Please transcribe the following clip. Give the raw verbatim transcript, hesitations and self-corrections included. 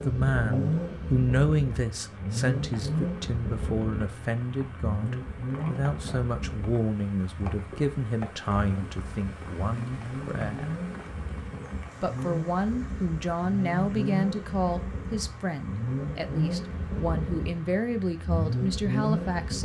The man who, knowing this, sent his victim before an offended God, without so much warning as would have given him time to think one prayer. But for one whom John now began to call his friend, at least one who invariably called Mister Halifax